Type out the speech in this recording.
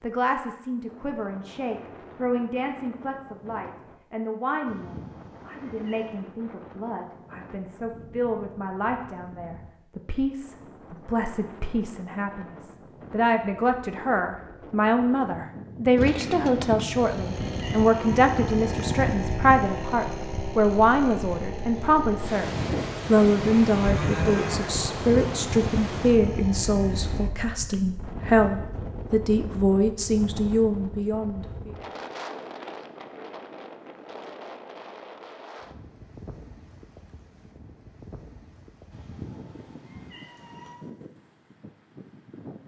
The glasses seemed to quiver and shake, throwing dancing flecks of light, and the wine in them, why did it make him think of blood? I've been so filled with my life down there, the peace, the blessed peace and happiness, that I have neglected her, my own mother. They reached the hotel shortly, and were conducted to Mr. Stretton's private apartment, where wine was ordered and promptly served. Rather than dive the thoughts of spirit-stricken fear in souls forecasting hell, the deep void seems to yawn beyond fear.